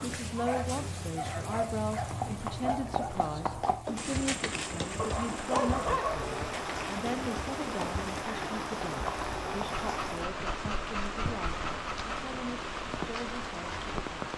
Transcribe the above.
Mrs. Lower watched those, her eyebrows in pretended surprise, considering it explained that he had thrown up his clothes, and then they settled down and questioned the dinner, which Cotswold had sent to Mrs. Lively, and telling it all details to the